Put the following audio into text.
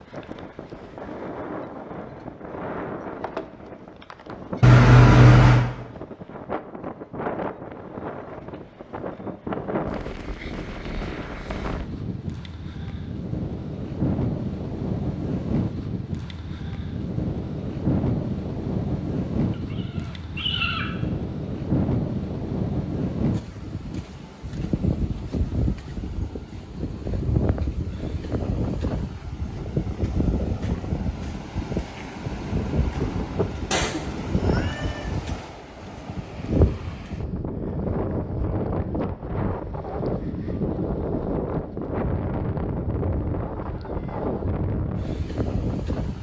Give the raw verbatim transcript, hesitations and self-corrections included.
(no speech)